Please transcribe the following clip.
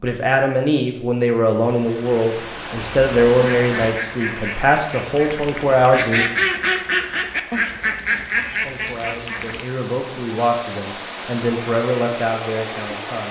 But if Adam and Eve, when they were alone in the world, instead of their ordinary night's sleep, had passed the whole 24 hours in 24 hours had been irrevocably lost to them, and been forever left out of their account of time,